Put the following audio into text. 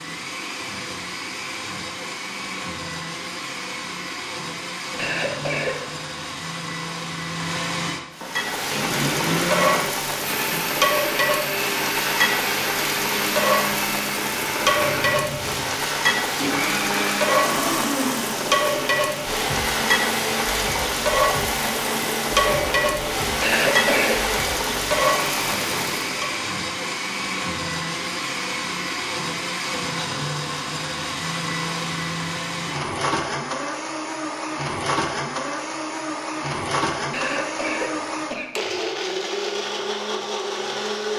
(no speech)